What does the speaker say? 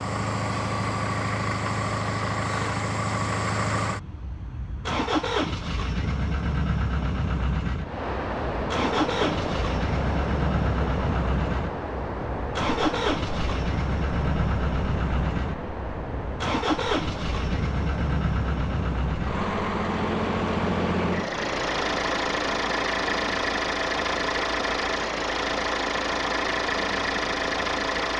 (no speech)